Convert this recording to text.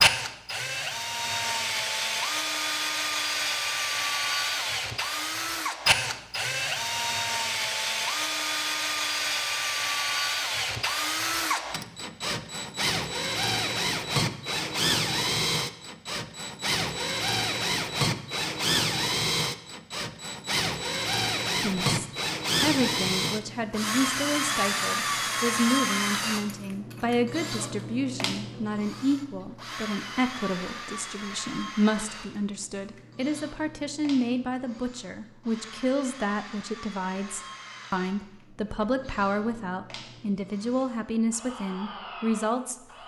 Everything which had been hastily stifled was moving and fermenting by a good distribution, not an equal, but an equitable distribution, must be understood. It is a partition made by the butcher, which kills that which it divides. Find the public power without, individual happiness within, results